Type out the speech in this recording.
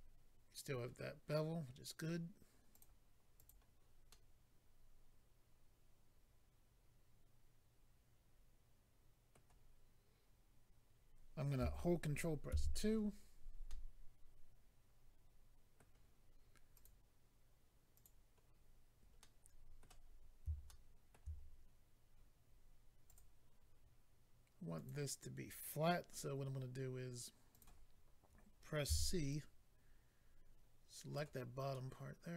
Still have that bevel, which is good. I'm going to hold Control, press 2. I want this to be flat, so what I'm going to do is press C, select that bottom part there.